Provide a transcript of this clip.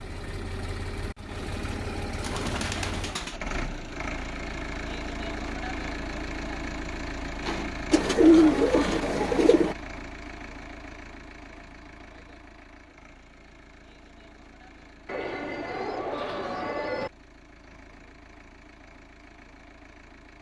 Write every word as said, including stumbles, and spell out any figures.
(no speech)